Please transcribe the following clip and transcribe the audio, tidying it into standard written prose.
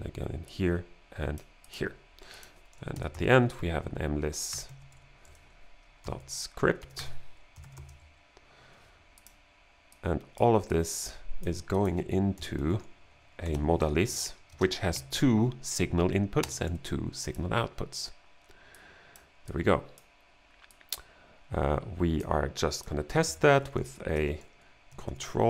again here and here. And at the end, we have an mlist.script. And all of this is going into a Modalis, which has 2 signal inputs and 2 signal outputs. There we go. We are just going to test that with a control